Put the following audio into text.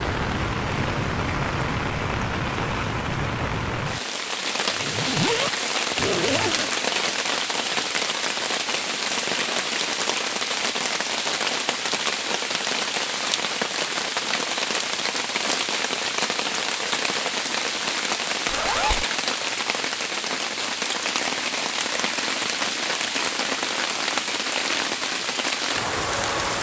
(no speech)